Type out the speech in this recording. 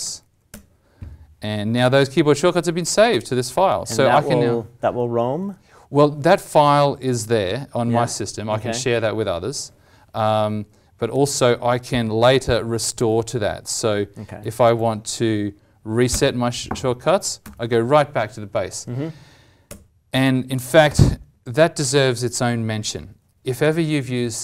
shortcuts. And now those keyboard shortcuts have been saved to this file. And so that will roam? Well, that file is there on my system. I can share that with others. But also I can later restore to that. So if I want to reset my shortcuts, I go right back to the base. And in fact, that deserves its own mention. If ever you've used